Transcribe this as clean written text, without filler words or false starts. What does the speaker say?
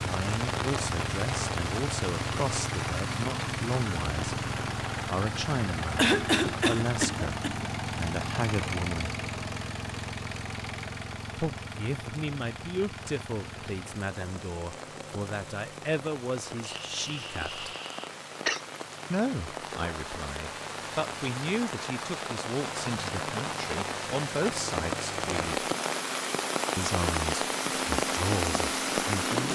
I am also dressed, and also across the bed, not longwise, are a Chinaman, a Lascar, and a haggard woman. Forgive me, my beautiful, pleads Madame Dor, for that I ever was his she-cat. No, I replied, but we knew that he took his walks into the country on both sides, please. His eyes, his jaws of